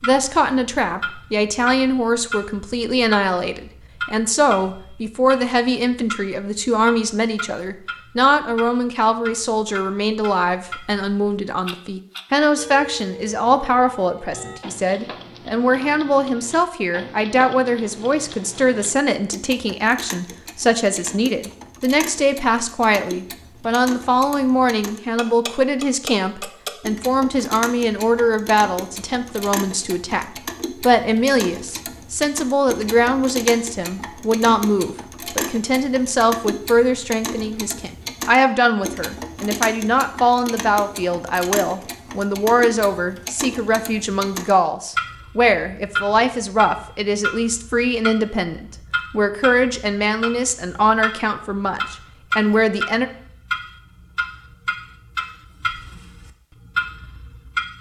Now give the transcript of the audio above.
Thus caught in a trap, the Italian horse were completely annihilated. And so, before the heavy infantry of the two armies met each other, not a Roman cavalry soldier remained alive and unwounded on the field. Hanno's faction is all-powerful at present, he said, and were Hannibal himself here, I doubt whether his voice could stir the Senate into taking action, such as is needed. The next day passed quietly, but on the following morning Hannibal quitted his camp and formed his army in order of battle to tempt the Romans to attack. But Aemilius, sensible that the ground was against him, would not move, but contented himself with further strengthening his camp. I have done with her, and if I do not fall in the battlefield, I will, when the war is over, seek a refuge among the Gauls, where, if the life is rough, it is at least free and independent, where courage and manliness and honor count for much, and where the